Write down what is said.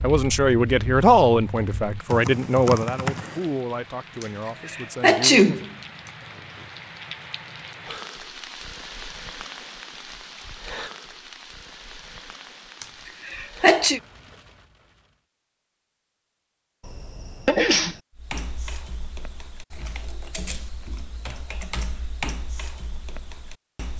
I wasn't sure you would get here at all, in point of fact, for I didn't know whether that old fool I talked to in your office would send you... Achoo!